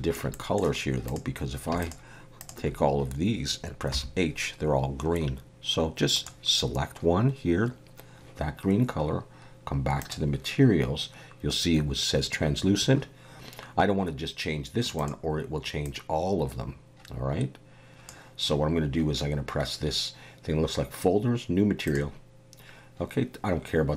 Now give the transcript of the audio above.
different colors here though, because if I take all of these and press H, they're all green. So just select one here, that green color, come back to the materials. You'll see it says translucent. I don't want to just change this one or it will change all of them. All right. So what I'm going to do is I'm going to press this thing that looks like folders, new material. Okay, I don't care about